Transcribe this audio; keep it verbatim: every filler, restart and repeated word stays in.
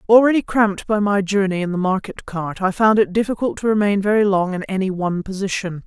Already cramped by my journey in the market cart, I found it difficult to remain very long in any one position.